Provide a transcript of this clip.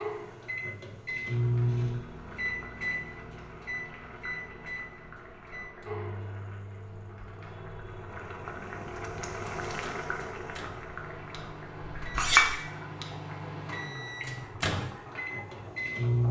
(no speech)